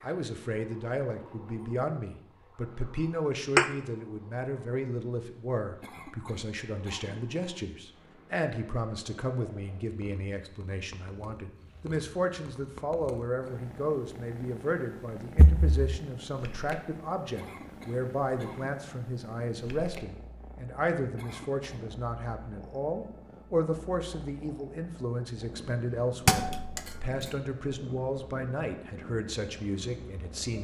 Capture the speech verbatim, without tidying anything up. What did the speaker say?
I was afraid the dialect would be beyond me, but Peppino assured me that it would matter very little if it were, because I should understand the gestures. And he promised to come with me and give me any explanation I wanted. The misfortunes that follow wherever he goes may be averted by the interposition of some attractive object, whereby the glance from his eye is arrested, and either the misfortune does not happen at all, or the force of the evil influence is expended elsewhere. Passed under prison walls by night, had heard such music, and had seen